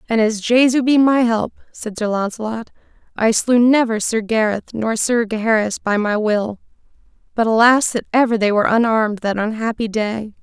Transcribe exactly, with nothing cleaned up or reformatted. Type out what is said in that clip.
"And as Jesu be my help," said Sir Launcelot, "I slew never Sir Gareth nor Sir Gaheris by my will. But alas that ever they were unarmed that unhappy day.